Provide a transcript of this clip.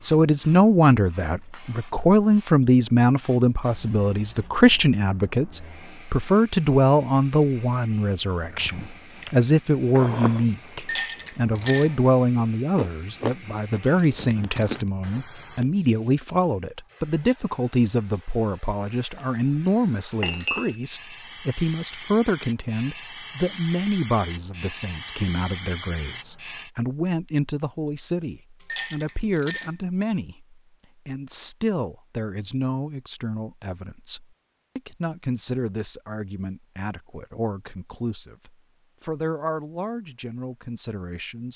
So it is no wonder that, recoiling from these manifold impossibilities, the Christian advocates prefer to dwell on the one resurrection, as if it were unique, and avoid dwelling on the others that, by the very same testimony, immediately followed it. But the difficulties of the poor apologist are enormously increased if he must further contend that many bodies of the saints came out of their graves, and went into the holy city, and appeared unto many, and still there is no external evidence. I cannot consider this argument adequate or conclusive, for there are large general considerations